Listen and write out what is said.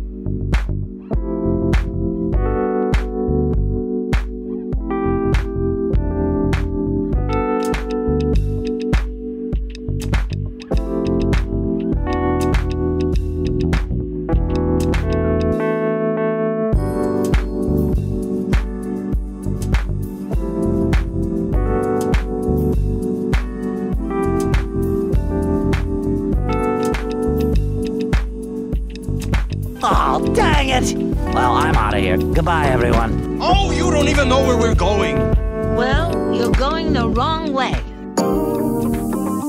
Oh, dang it! Well, I'm out of here. Goodbye, everyone. Oh, you don't even know where we're going. Well, you're going the wrong way.